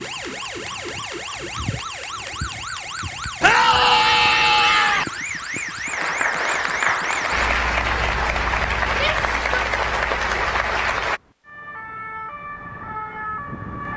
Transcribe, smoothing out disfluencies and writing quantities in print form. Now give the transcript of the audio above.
(no speech)